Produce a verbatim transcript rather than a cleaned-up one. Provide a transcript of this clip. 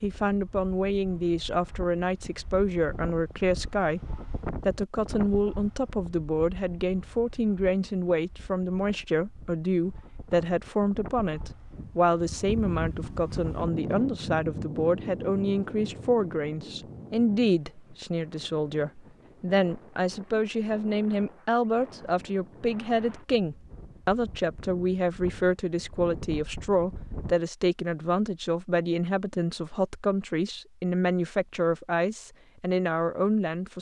He found upon weighing these after a night's exposure under a clear sky that the cotton wool on top of the board had gained fourteen grains in weight from the moisture or dew that had formed upon it, while the same amount of cotton on the underside of the board had only increased four grains. "Indeed," sneered the soldier. "Then I suppose you have named him Albert after your pig-headed king." In another chapter we have referred to this quality of straw that is taken advantage of by the inhabitants of hot countries in the manufacture of ice and in our own land for